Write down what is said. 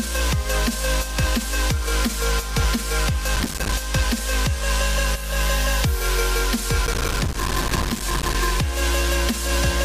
(no speech)